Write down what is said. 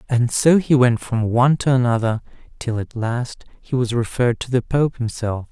And so he went from one to another, till at last he was referred to the Pope himself,